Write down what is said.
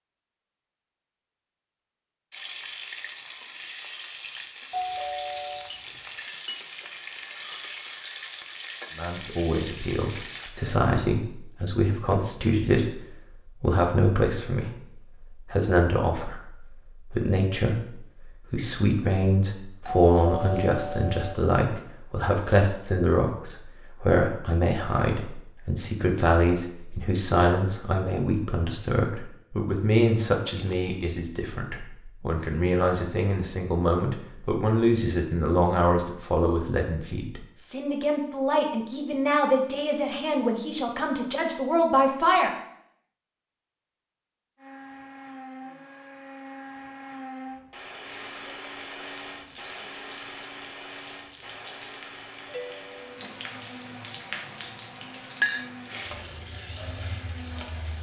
Romance always appeals. Society, as we have constituted it, will have no place for me, has none to offer. But nature, whose sweet rains fall on unjust and just alike, will have clefts in the rocks, where I may hide, and secret valleys, in whose silence I may weep undisturbed. But with me and such as me, it is different. One can realize a thing in a single moment, but one loses it in the long hours that follow with leaden feet. Sinned against the light, and even now the day is at hand when he shall come to judge the world by fire.